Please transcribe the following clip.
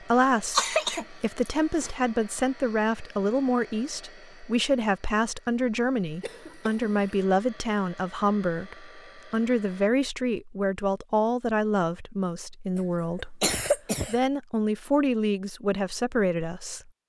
Alas, if the tempest had but sent the raft a little more east, we should have passed under Germany, under my beloved town of Hamburg, under the very street where dwelt all that I loved most in the world. Then only 40 leagues would have separated us.